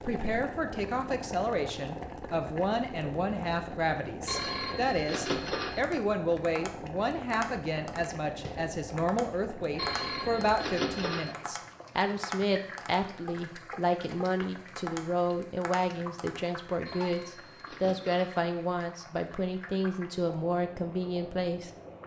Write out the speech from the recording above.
Prepare for takeoff acceleration of 1 1/2 gravities. That is, everyone will weigh 1/2 again as much as his normal Earth weight for about 15 minutes. Adam Smith aptly likened money to the road and wagons that transport goods, thus gratifying wants by putting things into a more convenient place.